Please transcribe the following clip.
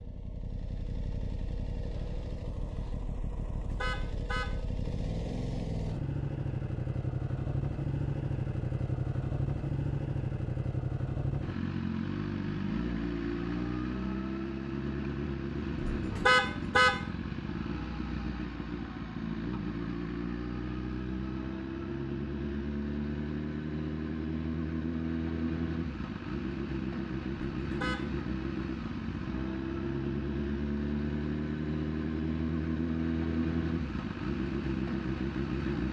(no speech)